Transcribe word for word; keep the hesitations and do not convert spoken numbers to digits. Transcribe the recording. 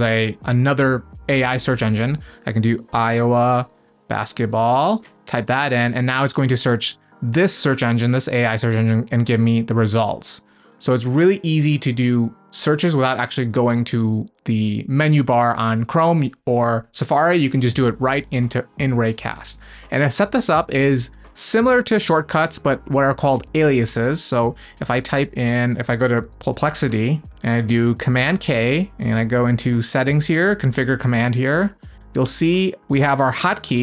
a another A I search engine. I can do Iowa basketball, type that in, and now it's going to search this search engine, this A I search engine, and give me the results. So it's really easy to do searches without actually going to the menu bar on Chrome or Safari. You can just do it right into in Raycast. And to set this up is similar to shortcuts, but what are called aliases. So if I type in, if I go to Perplexity and I do Command K and I go into settings here, configure command here, you'll see we have our hotkey.